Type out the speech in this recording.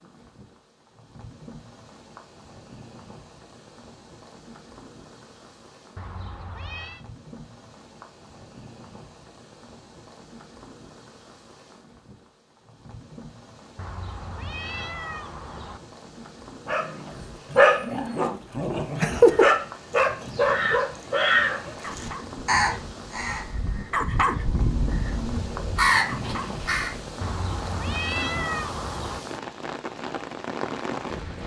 (no speech)